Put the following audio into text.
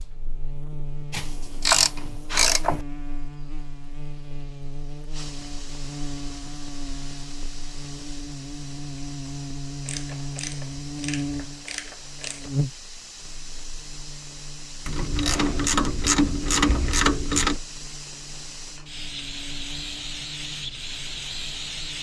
(no speech)